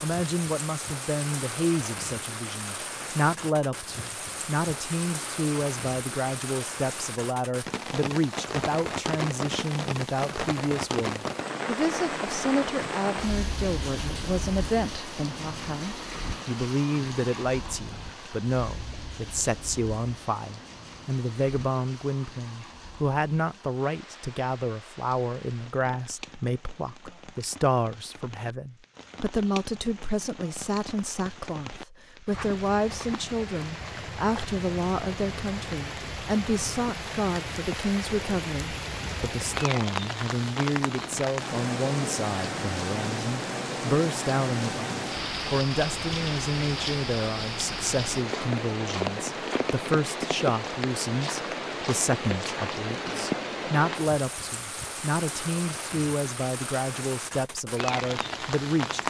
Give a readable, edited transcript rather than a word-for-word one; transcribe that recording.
Imagine what must have been the haze of such a vision, not led up to, not attained to as by the gradual steps of a ladder, but reached without transition and without previous warning. The visit of Senator Abner Dilworthy was an event in Huakai. You believe that it lights you, but no, it sets you on fire. And the vagabond Gwynplaine, who had not the right to gather a flower in the grass, may pluck the stars from heaven. But the multitude presently sat in sackcloth, with their wives and children, after the law of their country, and besought God for the king's recovery. But the storm, having wearied itself on one side of the horizon, burst out on the other. For in destiny as in nature there are successive convulsions. The first shock loosens, the second uproots. Not led up to, not attained to as by the gradual steps of a ladder, but reached